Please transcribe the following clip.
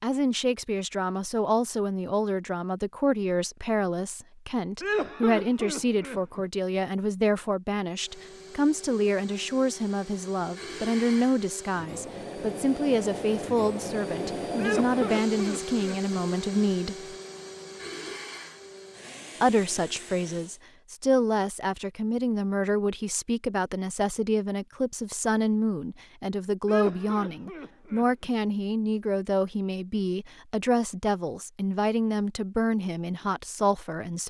As in Shakespeare's drama, so also in the older drama, the courtiers, Perillus, Kent, who had interceded for Cordelia and was therefore banished, comes to Lear and assures him of his love, but under no disguise, but simply as a faithful old servant who does not abandon his king in a moment of need. Utter such phrases. Still less, after committing the murder, would he speak about the necessity of an eclipse of sun and moon, and of the globe yawning. Nor can he, Negro though he may be, address devils, inviting them to burn him in hot sulphur and